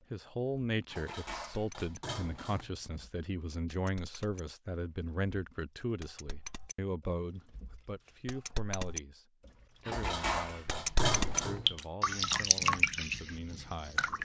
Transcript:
His whole nature exulted in the consciousness that he was enjoying a service that had been rendered gratuitously. A new abode with but few formalities. Everyone, however, approved of all the internal arrangements of Nina's Hive.